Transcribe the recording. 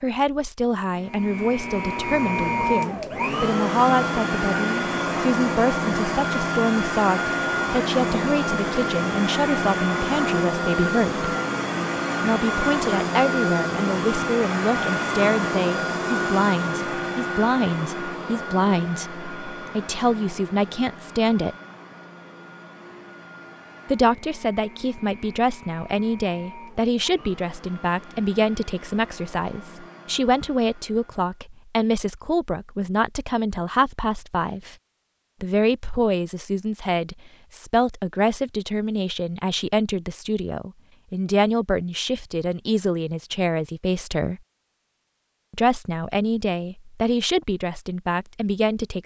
Her head was still high and her voice still determinedly clear, but in the hall outside the bedroom Susan burst into such a stormy sob that she had to hurry to the kitchen and shut herself in the pantry lest they be heard. They'll be pointed at everywhere, and they'll whisper and look and stare and say, "He's blind! He's blind! He's blind!" I tell you, Susan, I can't stand it. The doctor said that Keith might be dressed now any day, that he should be dressed in fact, and began to take some exercise. She went away at 2 o'clock, and Mrs. Colebrook was not to come until 5:30. The very poise of Susan's head spelt aggressive determination as she entered the studio, and Daniel Burton shifted uneasily in his chair as he faced her. Dressed now any day, that he should be dressed in fact, and began to take